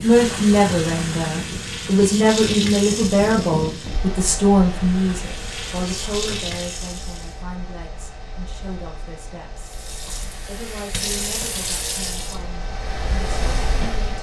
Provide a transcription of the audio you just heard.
Mirth never ran down. It was never even a little bearable with the storm from music, while the polar bears went on their hind legs and showed off their steps. Otherwise, they never got that kind of fun.